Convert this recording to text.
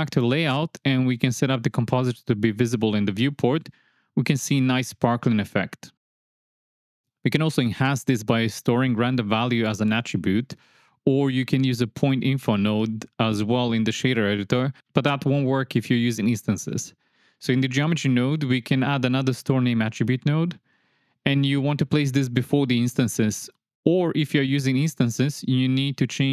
back to layout and we can set up the compositor to be visible in the viewport, we can see a nice sparkling effect. We can also enhance this by storing random value as an attribute, or you can use a point info node as well in the shader editor, but that won't work if you're using instances. So in the geometry node, we can add another store name attribute node, and you want to place this before the instances, or if you're using instances, you need to change